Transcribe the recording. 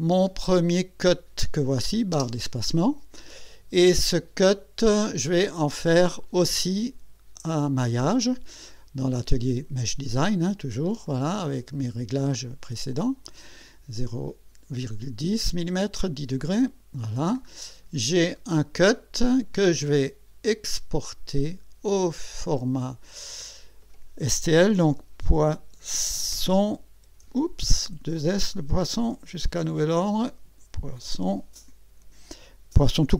mon premier cut que voici, barre d'espacement. Et ce cut, je vais en faire aussi un maillage dans l'atelier Mesh Design, hein, toujours, voilà, avec mes réglages précédents. 0,10 mm, 10 degrés, voilà. J'ai un cut que je vais exporter au format STL, donc poisson, oups, 2S, le poisson, jusqu'à nouvel ordre, poisson tout